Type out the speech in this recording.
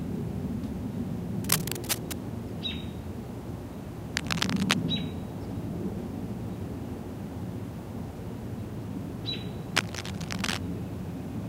(no speech)